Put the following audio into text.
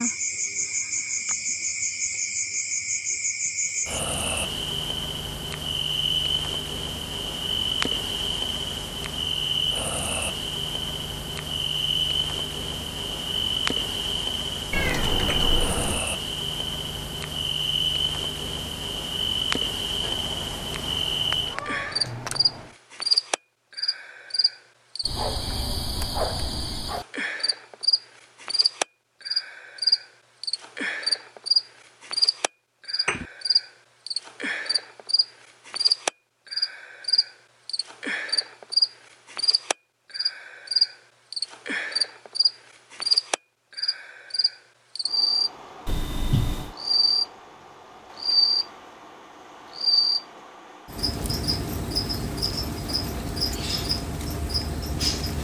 (no speech)